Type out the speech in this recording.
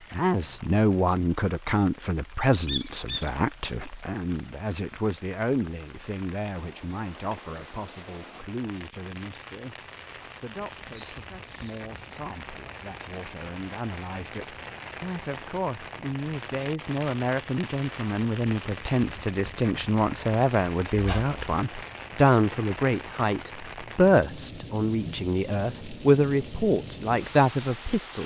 As no one could account for the presence of that, and as it was the only thing there which might offer a possible clue to the mystery, the doctor took a small sample of that water and analysed it. But, of course, in these days no American gentleman with any pretence to distinction whatsoever would be without one. Down from a great height burst, on reaching the earth, with a report like that of a pistol